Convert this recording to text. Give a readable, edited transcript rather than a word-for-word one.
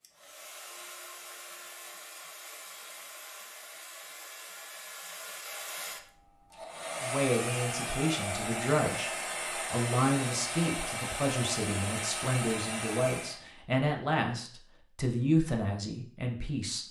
Way emancipation to the drudge, a line of escape to the pleasure city and its splendors and delights, and at last to the euthanasie and peace